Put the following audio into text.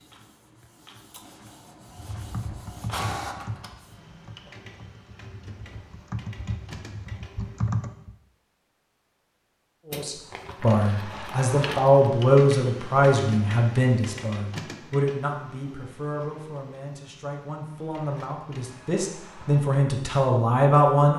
Barred, as the foul blows of the prize ring have been disbarred. Would it not be preferable for a man to strike one full on the mouth with his fist than for him to tell a lie about one